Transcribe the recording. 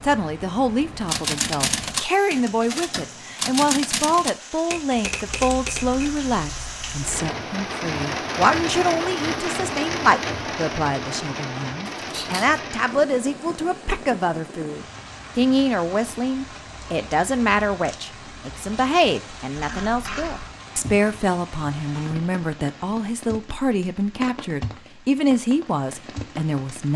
Suddenly, the whole leaf toppled and fell, carrying the boy with it, and while he sprawled at full length, the fold slowly relaxed and set him free. "One should only eat to sustain life," replied the shaken man, "and that tablet is equal to a peck of other food. Singing or whistling, it doesn't matter which. Makes them behave, and nothing else will." Despair fell upon him when he remembered that all his little party had been captured, even as he was, and there was